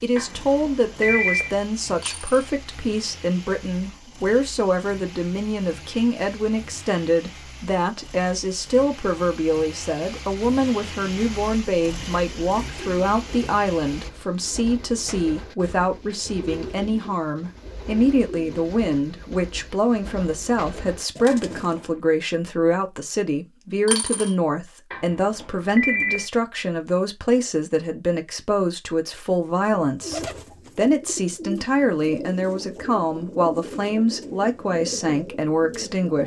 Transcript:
It is told that there was then such perfect peace in Britain, wheresoever the dominion of King Edwin extended, that, as is still proverbially said, a woman with her newborn babe might walk throughout the island, from sea to sea, without receiving any harm. Immediately the wind, which, blowing from the south, had spread the conflagration throughout the city, veered to the north, and thus prevented the destruction of those places that had been exposed to its full violence. Then it ceased entirely, and there was a calm, while the flames likewise sank and were extinguished.